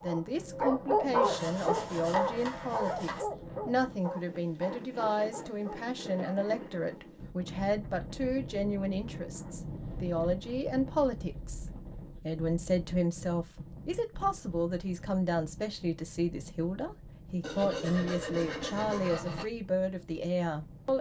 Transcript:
Than this complication of theology and politics, nothing could have been better devised to impassion an electorate which had but two genuine interests, theology and politics. Edwin said to himself, "Is it possible that he's come down specially to see this Hilda?" He thought enviously of Charlie as a free bird of the air.